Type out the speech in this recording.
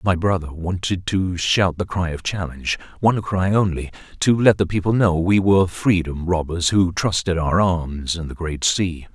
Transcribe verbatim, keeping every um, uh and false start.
My brother wanted to shout the cry of challenge, one cry only, to let the people know we were freedom robbers who trusted our arms and the great sea.